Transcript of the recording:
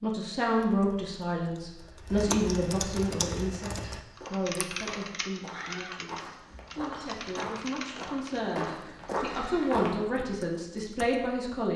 Not a sound broke the silence, not even the buzzing of an insect. No, the thought of the detective was much concerned with the utter want of reticence displayed by his colleague.